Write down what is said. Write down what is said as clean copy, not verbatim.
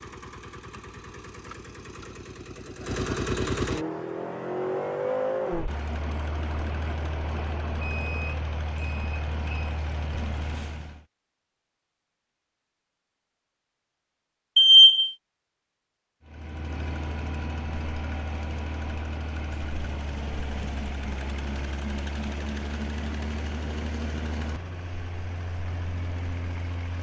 (no speech)